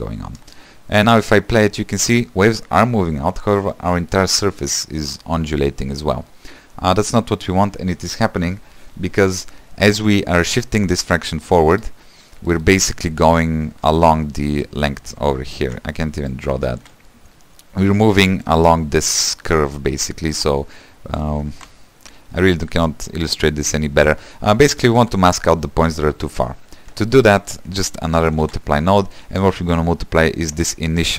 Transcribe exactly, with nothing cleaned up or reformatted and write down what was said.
going on. And now if I play it, you can see waves are moving out, however our entire surface is undulating as well. Uh, that's not what we want, and it is happening because as we are shifting this fraction forward, we're basically going along the length over here. I can't even draw that. We're moving along this curve basically, so um, I really cannot illustrate this any better. Uh, basically we want to mask out the points that are too far. To do that, just another multiply node, and what we're going to multiply is this initial